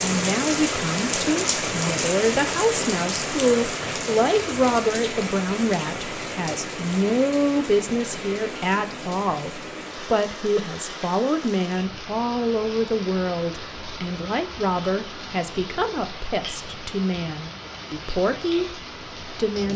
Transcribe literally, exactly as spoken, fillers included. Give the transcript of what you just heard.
And now we come to Nibbler the house mouse, who, like Robert the brown rat, has no business here at all, but who has followed man all over the world, and like Robert has become a pest to man. Porky, demands